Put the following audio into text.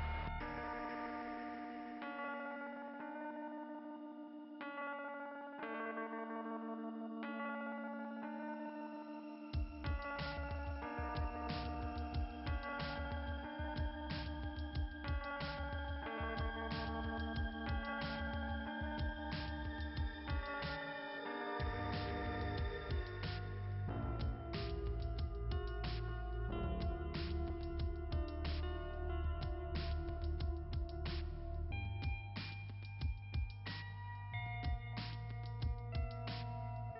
(no speech)